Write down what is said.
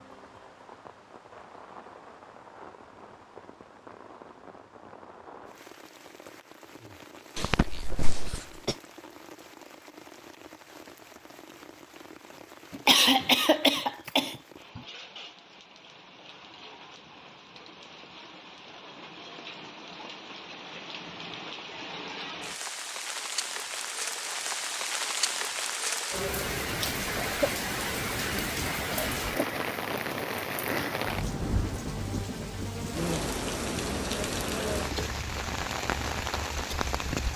(no speech)